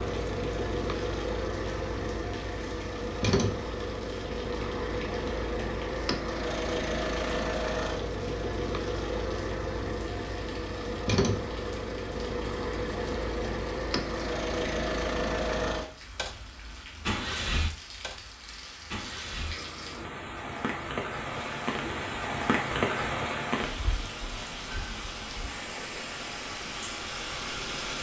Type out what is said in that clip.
(no speech)